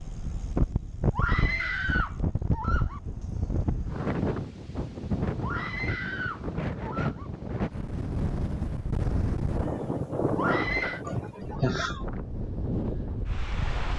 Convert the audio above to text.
(no speech)